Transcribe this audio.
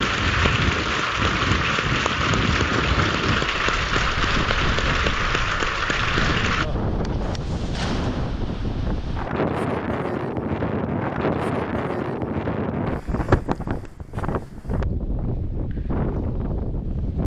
(no speech)